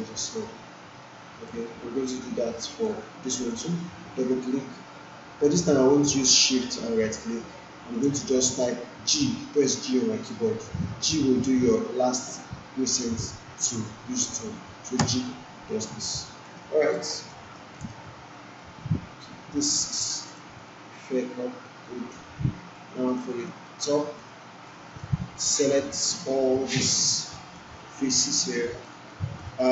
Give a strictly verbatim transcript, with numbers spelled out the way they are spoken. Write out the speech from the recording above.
just go. Okay, we're going to do that for this one too. Double click, but this time I won't use shift and right click. I'm going to just type G, press G on my keyboard. G will do your last recent to use to. So G does this. Alright. This is fair up good. Now for the top, select all these faces here.